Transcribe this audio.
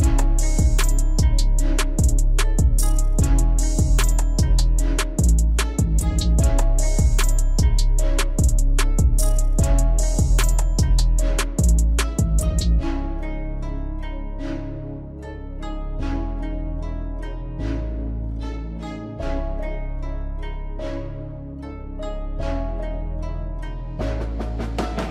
(no speech)